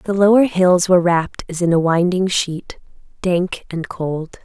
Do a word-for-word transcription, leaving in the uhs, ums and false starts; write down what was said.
The lower hills were wrapped as in a winding sheet, dank and cold.